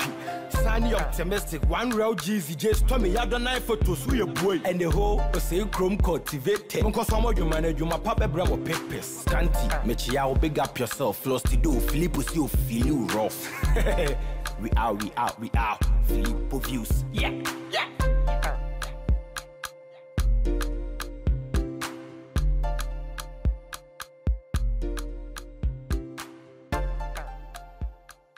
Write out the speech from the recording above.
Sunny optimistic, one real Jeezy, just told me you have the knife photos with your boy. And the whole say chrome cultivated. Because some of you manage you my papa bravo papers. Scanty, Mechia, big up yourself, floss to do, Philippus, you feel you rough. We are, Filippo views, yeah.